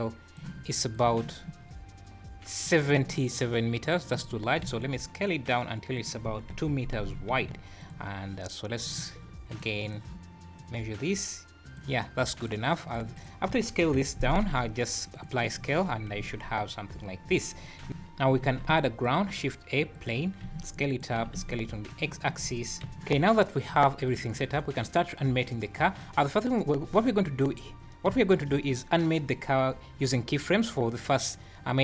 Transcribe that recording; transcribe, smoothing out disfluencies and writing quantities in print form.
is about 77 meters. That's too large, so let me scale it down until it's about 2 meters wide. And so let's again measure this. Yeah, that's good enough. After I scale this down, I just apply scale and I should have something like this. Now we can add a ground, Shift A, plane, scale it up, scale it on the x-axis. Okay, now that we have everything set up, we can start animating the car. The first thing, what we're going to do is animate the car using keyframes for the first